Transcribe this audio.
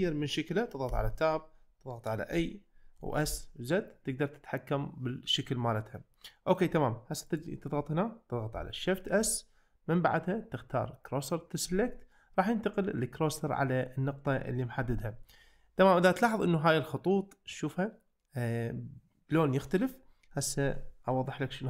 من شكله، تضغط على تاب، تضغط على اي واس وزد، تقدر تتحكم بالشكل مالتها. اوكي تمام. هسه تجي تضغط هنا، تضغط على شيفت اس، من بعدها تختار كروسر تسلكت، راح ينتقل الكروسر على النقطة اللي محددها. تمام. اذا تلاحظ انه هاي الخطوط تشوفها بلون يختلف، هسه اوضح لك شنو